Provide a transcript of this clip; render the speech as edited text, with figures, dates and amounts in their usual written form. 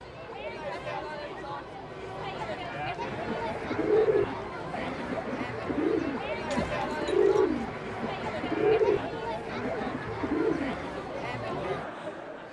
(no speech)